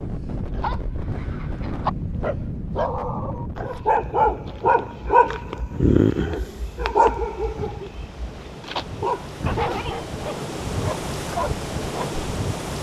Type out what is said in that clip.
(no speech)